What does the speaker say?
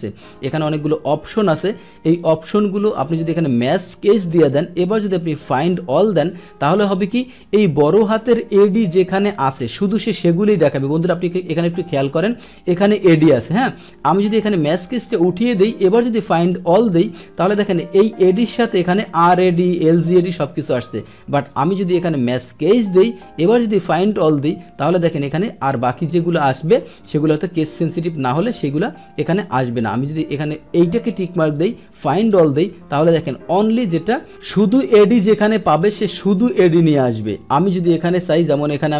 এখানে অনেকগুলো অপশন আছে, এই অপশনগুলো আপনি যদি এখানে ম্যাচ কেস দিয়ে দেন, এবার যদি আপনি ফাইন্ড অল দেন তাহলে হবে কি এই বড় হাতের এডি যেখানে আছে শুধু সেগুলোই দেখাবে। বন্ধুরা আপনি এখানে একটু খেয়াল করেন, এখানে এডি আছে, হ্যাঁ। আমি যদি এখানে ম্যাচ কেসটা উঠিয়ে দেই, এবার যদি ফাইন্ড অল দেই তাহলে দেখেন এই এডির সাথে এখানে আর এডি এলজি এডি সব কিছু আসছে। বাট আমি যদি এখানে ম্যাচ কেস দেই, এবার যদি ফাইন্ড অল দিই তাহলে দেখেন এখানে আর বাকি যেগুলো আসবে সেগুলো হয়তো কেস সেন্সিটিভ না হলে সেগুলো এখানে আসবে না। আমি যদি এখানে এইটাকে টিক মার্ক দেই, ফাইন্ড অল দেই, তাহলে দেখেন অনলি যেটা শুধু এডি যেখানে পাবে সে শুধু এডি নিয়ে আসবে। আমি যদি এখানে চাই, যেমন এখানে